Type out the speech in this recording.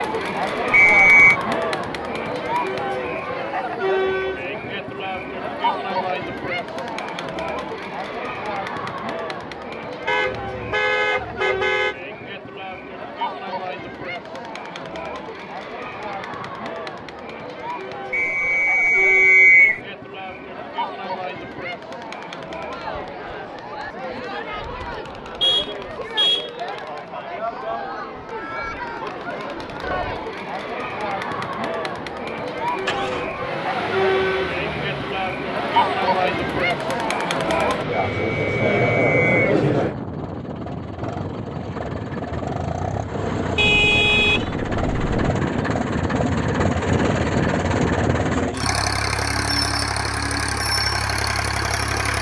(no speech)